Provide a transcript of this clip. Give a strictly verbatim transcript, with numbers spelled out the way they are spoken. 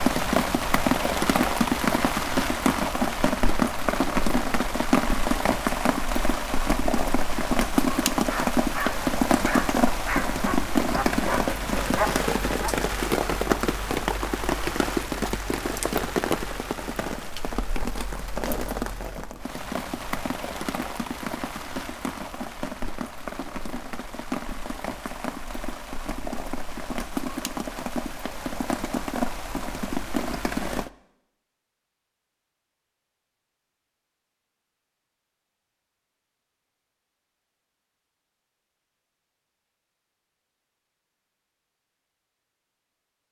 (no speech)